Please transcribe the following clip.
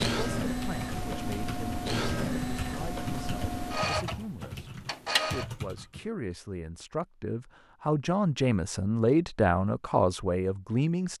It was the plan which made him describe himself as a humorist. It was curiously instructive how John Jameson laid down a causeway of gleaming